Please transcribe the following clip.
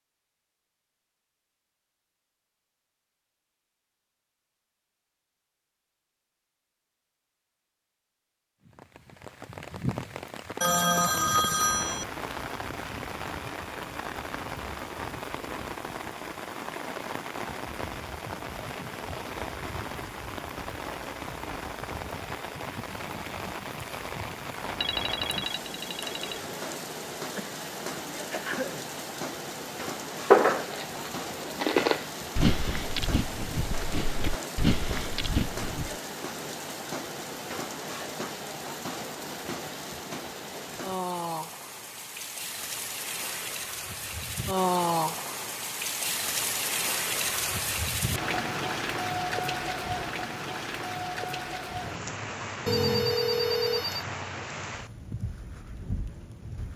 (no speech)